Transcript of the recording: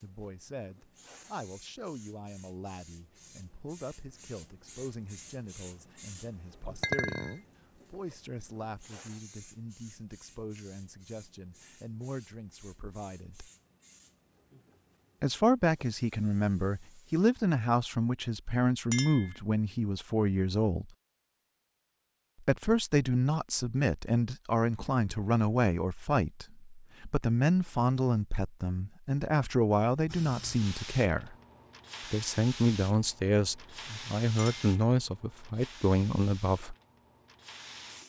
The boy said, "I will show you I am a laddie," and pulled up his kilt, exposing his genitals and then his posterior. Boisterous laughter greeted this indecent exposure and suggestion, and more drinks were provided. As far back as he can remember, he lived in a house from which his parents removed when he was 4 years old. At first they do not submit and are inclined to run away or fight. But the men fondle and pet them, and after a while they do not seem to care. They sent me downstairs. I heard the noise of a fight going on above.